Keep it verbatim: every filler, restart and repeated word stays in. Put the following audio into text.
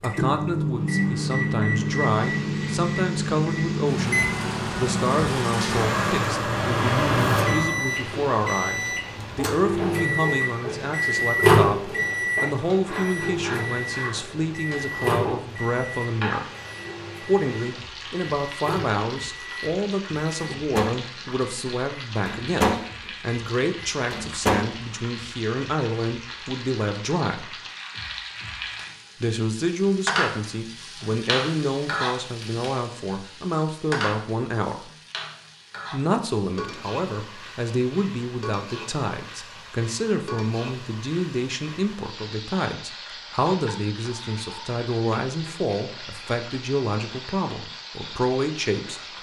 A continent woods is sometimes dry, sometimes covered with ocean. The stars are now called fixed, with the moon visible before our eyes. The earth would be humming on its axis like a top, and the whole of communication might seem as fleeting as a cloud of breath on a mirror. Accordingly, in about five hours, all that mass of water would have swept back again, and great tracts of sand between here and Ireland would be left dry. This residual discrepancy, when every known cause has been allowed for, amounts to about one hour. Not so limited, however, as they would be without the tides. Consider for a moment the denudation import of the tides. How does the existence of tidal rise and fall affect the geological problem, or prolate shapes,